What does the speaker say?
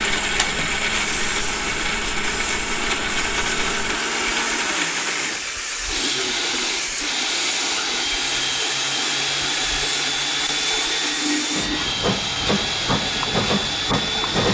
(no speech)